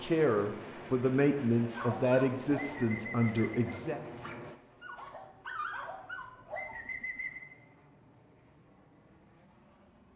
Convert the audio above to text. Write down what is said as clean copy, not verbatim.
care for the maintenance of that existence under exact.